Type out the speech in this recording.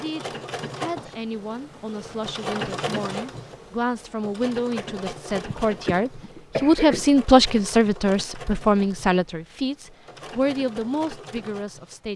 Had anyone, on a slushy winter's morning, glanced from a window into the said courtyard, he would have seen Plushkin's servitors performing salutary feats worthy of the most vigorous of state